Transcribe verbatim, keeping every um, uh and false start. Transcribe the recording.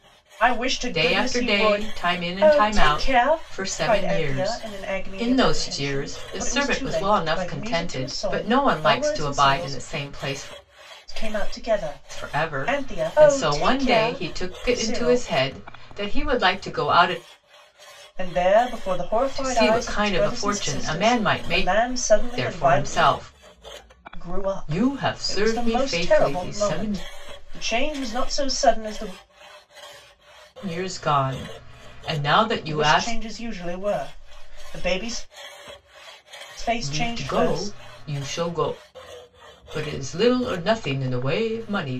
I wish to day after day, time in and uh, time out, care, for seven years. In, in those years, the servant was well enough contented, but no one likes to abide in the same place came out together forever. Anthea, and so oh, one day he took it Cyril. into his head that he would like to go out and And there, before the horrified to see what kind of a fortune a man might make there for himself. Grew up. You have served me faithfully these seven years. The change was not so sudden as the years gone, and now that you ask, changes usually were. The baby's face changed first. You shall go, but it is little or nothing in the way of money